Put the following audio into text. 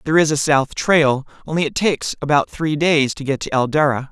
There is a south trail, only it takes about 3 days to get to Eldera.